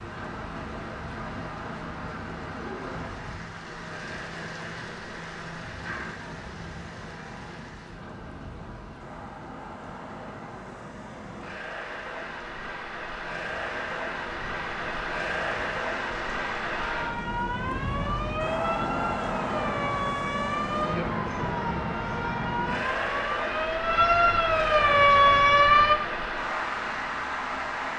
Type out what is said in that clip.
(no speech)